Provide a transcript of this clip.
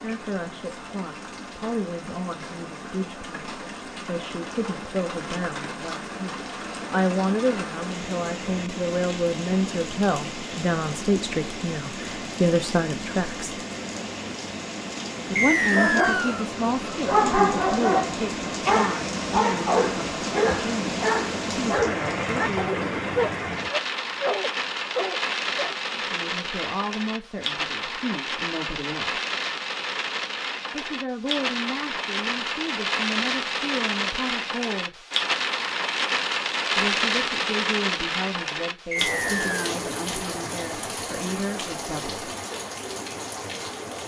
After our ship clocked, Polly went on to the beach part, but she couldn't throw her down last week. I wandered around until I came to the Railroad Men's Hotel, down on State Street, the other side of the tracks. At one end, you could see the small skip with the blue and pink flag on the bottom. You feel all the more certain that it's he and nobody else. This is our Lord and Master, and we see this from another sphere on the pot of gold. When she looked at J.J. and beheld his red face, thinking eyes, and uncommon hair, her anger was doubled.